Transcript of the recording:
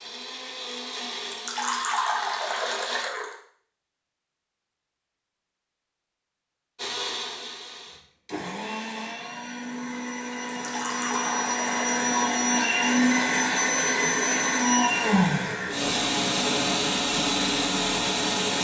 (no speech)